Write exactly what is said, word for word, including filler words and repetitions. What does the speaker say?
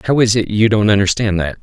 How is it you don't understand that?